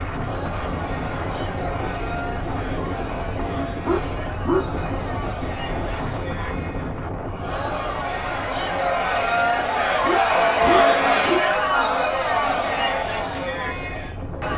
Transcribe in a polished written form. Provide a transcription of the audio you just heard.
(no speech)